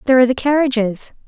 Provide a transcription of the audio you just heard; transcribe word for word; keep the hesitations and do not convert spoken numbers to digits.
There are the carriages.